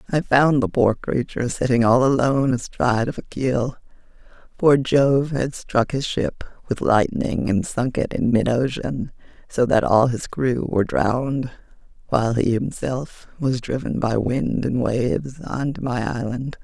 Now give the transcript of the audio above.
I found the poor creature sitting all alone astride of a keel. Poor Jove had struck his ship with lightning and sunk it in mid-ocean, so that all his crew were drowned, while he himself was driven by wind and waves onto my island.